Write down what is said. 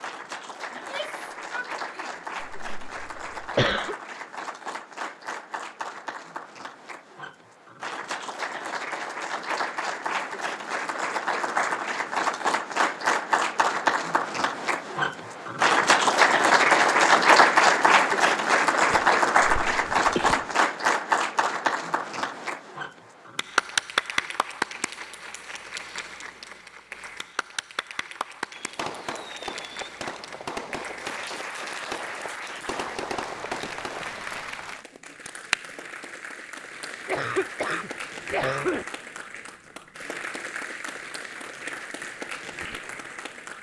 (no speech)